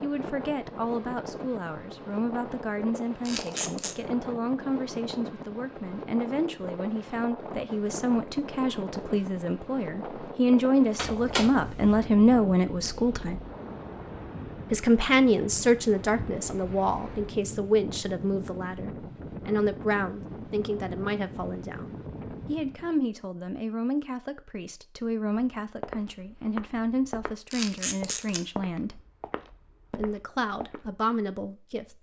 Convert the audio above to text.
He would forget all about school hours, roam about the gardens and plantations, get into long conversations with the workmen, and eventually, when he found that he was somewhat too casual to please his employer, he enjoined us to look him up and let him know when it was school time. His companions searched in the darkness on the wall in case the wind should have moved the ladder, and on the ground, thinking that it might have fallen down. He had come, he told them, a Roman Catholic priest to a Roman Catholic country, and had found himself a stranger in a strange land. In the cloud, abominable gifts